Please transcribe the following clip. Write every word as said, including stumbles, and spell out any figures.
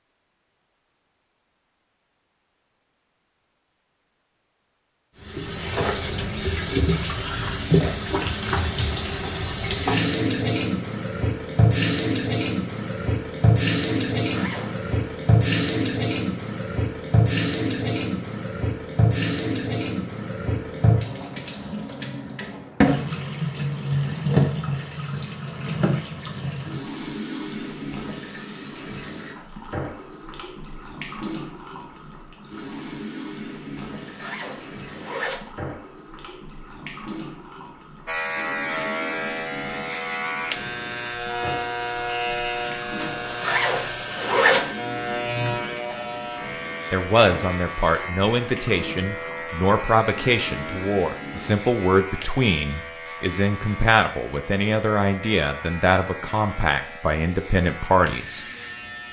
There was on their part no invitation nor provocation to war. The simple word "between" is incompatible with any other idea than that of a compact by independent parties.